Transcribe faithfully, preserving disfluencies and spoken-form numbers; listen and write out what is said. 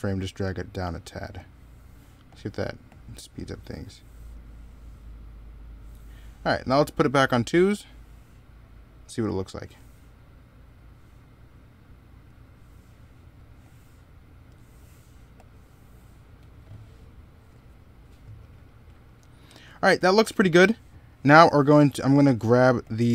frame, just drag it down a tad. See if that speeds up things. Alright, now let's put it back on twos. See what it looks like. Alright, that looks pretty good. Now we're going to, I'm going to grab the